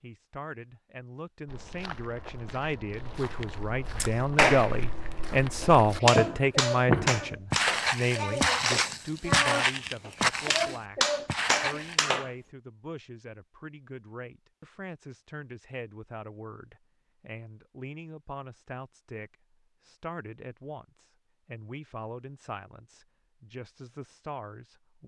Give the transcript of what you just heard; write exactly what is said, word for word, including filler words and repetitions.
He started and looked in the same direction as I did, which was right down the gully, and saw what had taken my attention, namely the stooping bodies of a couple of blacks hurrying their way through the bushes at a pretty good rate. Francis turned his head without a word, and, leaning upon a stout stick, started at once, and we followed in silence, just as the stars,